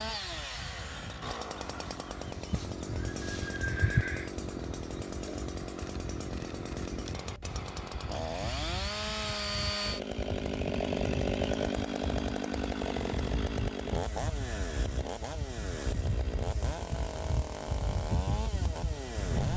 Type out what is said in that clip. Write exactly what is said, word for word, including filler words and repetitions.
(no speech)